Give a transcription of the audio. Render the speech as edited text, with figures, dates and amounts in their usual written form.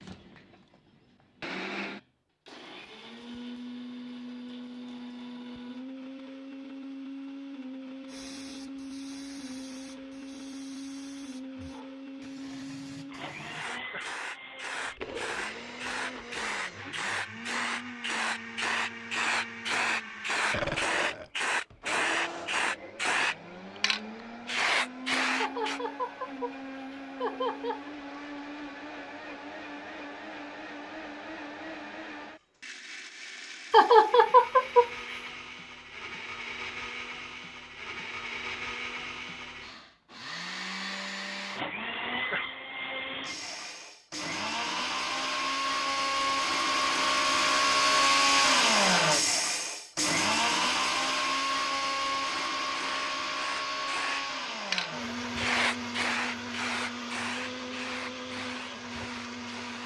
(no speech)